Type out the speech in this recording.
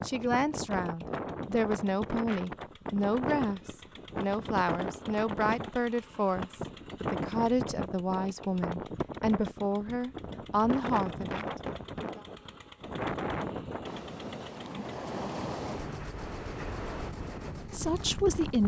She glanced round. There was no pony, no grass, no flowers, no bright birded forest, but the cottage of the wise woman, and before her, on the hearth of it, Such was the